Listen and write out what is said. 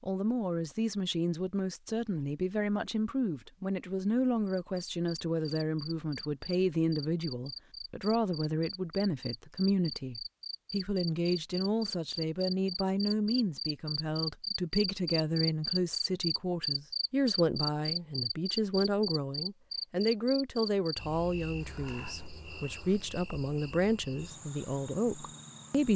all the more as these machines would most certainly be very much improved, when it was no longer a question as to whether their improvement would pay the individual, but rather whether it would benefit the community. People engaged in all such labour need by no means be compelled to pig together in close city quarters. Years went by, and the beeches went on growing, and they grew till they were tall young trees, which reached up among the branches of the old oak.